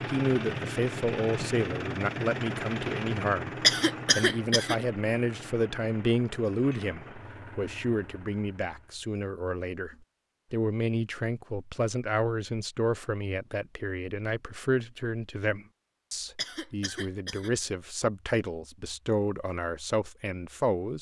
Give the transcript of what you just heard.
He knew that the faithful old sailor would not let me come to any harm, and even if I had managed for the time being to elude him, was sure to bring me back sooner or later. There were many tranquil, pleasant hours in store for me at that period, and I preferred to turn to them. These were the derisive subtitles bestowed on our South End foes,